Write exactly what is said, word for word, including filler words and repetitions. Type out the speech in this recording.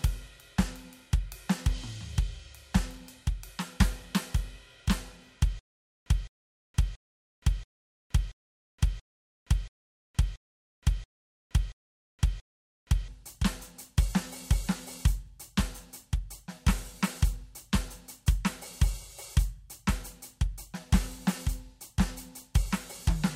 (no speech)